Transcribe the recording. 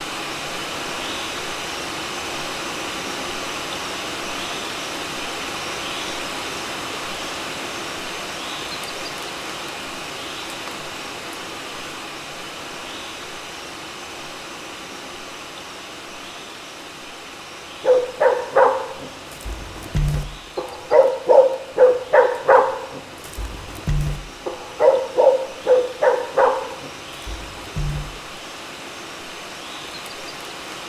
(no speech)